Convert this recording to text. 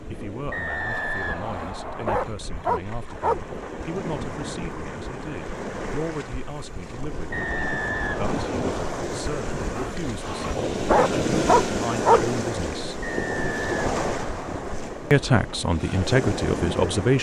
If he were a man to feel annoyance at any person coming after him, he would not have received me as he did, nor would he ask me to live with him. But he would have certainly refused to see me, and to mind my own business. Attacks on the integrity of his observation